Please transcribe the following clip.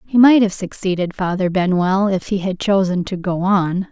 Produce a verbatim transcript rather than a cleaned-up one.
He might have succeeded Father Benwell if he had chosen to go on,